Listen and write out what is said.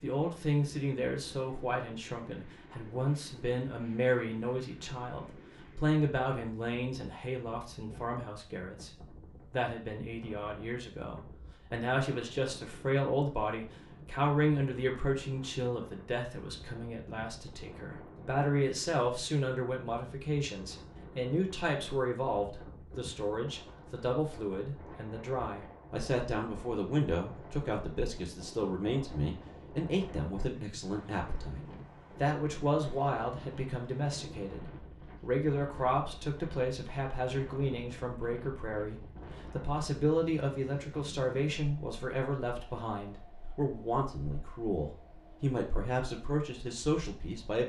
The old thing sitting there so white and shrunken had once been a merry, noisy child, playing about in lanes and haylofts and farmhouse garrets. That had been 80-odd years ago, and now she was just a frail old body, cowering under the approaching chill of the death that was coming at last to take her. The battery itself soon underwent modifications, and new types were evolved: the storage, the double fluid, and the dry. I sat down before the window, took out the biscuits that still remained to me, and ate them with an excellent appetite. That which was wild had become domesticated. Regular crops took the place of haphazard gleanings from brake or prairie. The possibility of electrical starvation was forever left behind. Were wantonly cruel. He might perhaps have purchased his social peace by